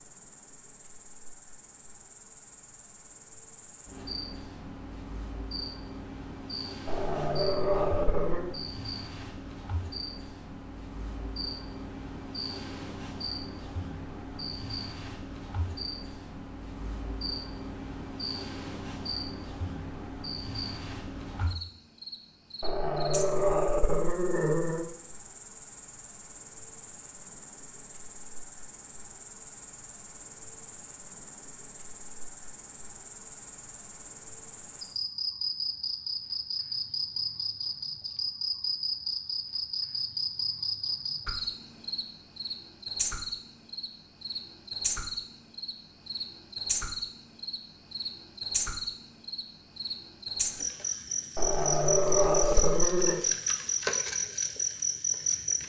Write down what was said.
(no speech)